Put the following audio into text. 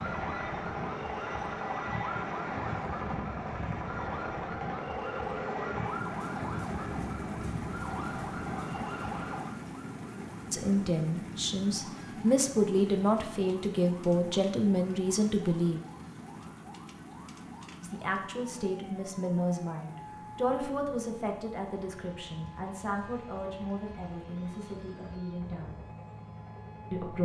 Intentions, Miss Woodley did not fail to give both gentlemen reason to believe the actual state of Miss Milner's mind. Dorriforth was affected at the description, and Sandford urged more than ever the necessity of leaving town.